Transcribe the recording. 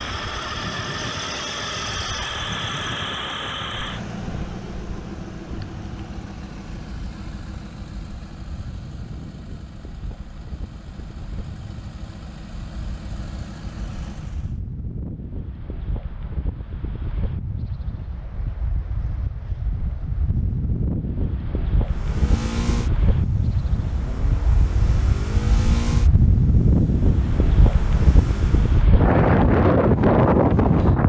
(no speech)